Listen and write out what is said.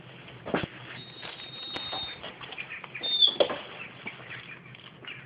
(no speech)